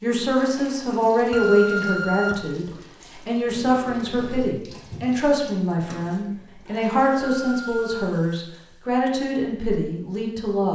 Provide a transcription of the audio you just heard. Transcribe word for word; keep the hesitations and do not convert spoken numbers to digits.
Your services have already awakened her gratitude, and your sufferings her pity. And trust me, my friend, in a heart so sensible as hers, gratitude and pity lead to love.